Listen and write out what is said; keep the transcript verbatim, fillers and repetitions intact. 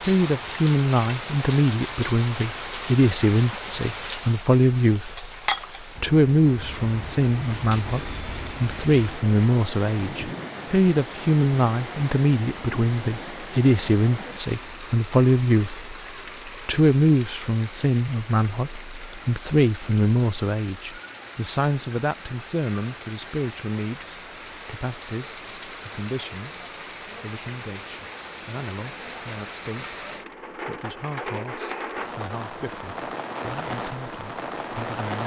period of human life intermediate between the idiocy of infancy and the folly of youth, two removes from the sin of manhood, and three from the remorse of age. The period of human life intermediate between the idiocy of infancy and the folly of youth, two removes from the sin of manhood, and three from the remorse of age. The science of adapting sermon to the spiritual needs, capacities, and condition of the congregation. An animal now extinct, which was half horse and half griffin, now intelligent, undergoing